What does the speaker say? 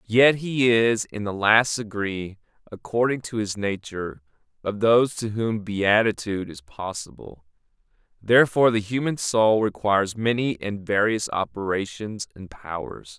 Yet he is, in the last degree, according to his nature, of those to whom beatitude is possible. Therefore, the human soul requires many and various operations and powers.